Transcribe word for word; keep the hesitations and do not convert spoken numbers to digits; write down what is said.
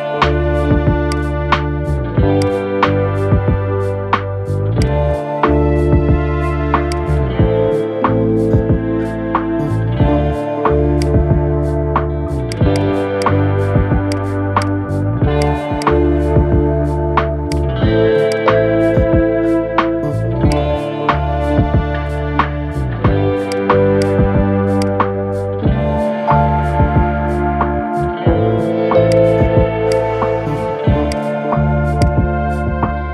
(no speech)